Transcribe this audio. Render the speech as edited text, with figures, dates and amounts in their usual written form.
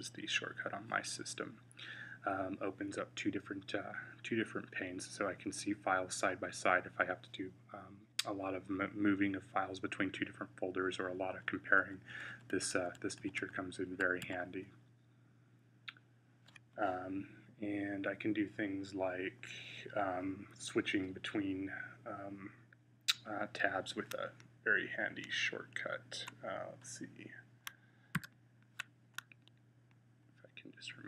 the shortcut on my system. Opens up two different panes, so I can see files side by side if I have to do a lot of moving of files between two different folders or a lot of comparing. This feature comes in very handy. And I can do things like switching between tabs with a very handy shortcut. Let's see if I can just remember.